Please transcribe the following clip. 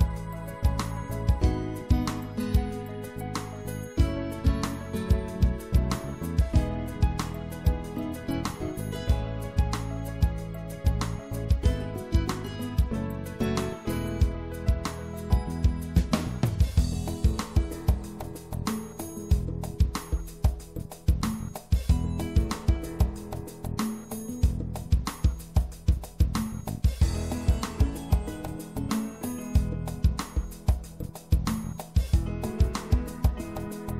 (no speech)